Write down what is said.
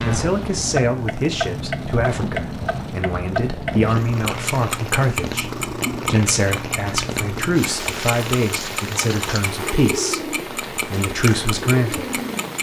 Basilicus sailed with his ships to Africa and landed the army not far from Carthage. Genseric asked for a truce for 5 days to consider terms of peace, and the truce was granted.